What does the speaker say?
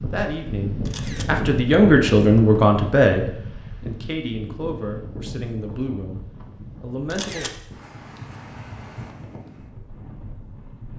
That evening, after the younger children were gone to bed, and Katy and Clover were sitting in the blue room, a lamentable